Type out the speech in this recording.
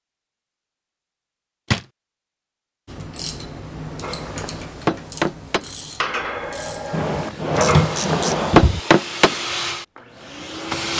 (no speech)